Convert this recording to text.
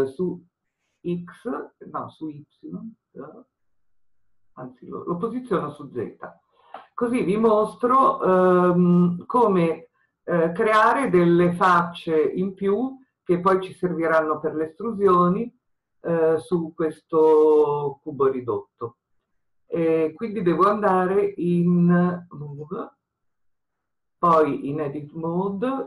su X, no, su Y, anzi lo posiziono su Z. Così vi mostro come creare delle facce in più che poi ci serviranno per le estrusioni su questo cubo ridotto. E quindi devo andare in Move, poi in Edit Mode,